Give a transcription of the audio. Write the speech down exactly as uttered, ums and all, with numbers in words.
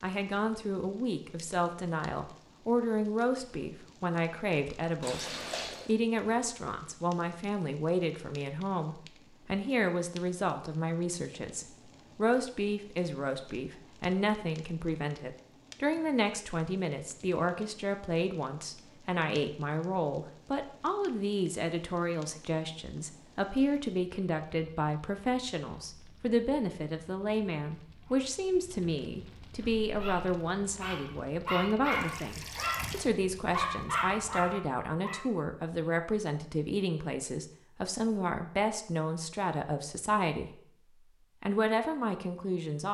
I had gone through a week of self-denial, ordering roast beef when I craved edibles, eating at restaurants while my family waited for me at home. And here was the result of my researches. Roast beef is roast beef, and nothing can prevent it. During the next twenty minutes, the orchestra played once, and I ate my roll. But all of these editorial suggestions appear to be conducted by professionals for the benefit of the layman, which seems to me to be a rather one-sided way of going about the thing. To answer these questions, I started out on a tour of the representative eating places of some of our best-known strata of society. And whatever my conclusions are,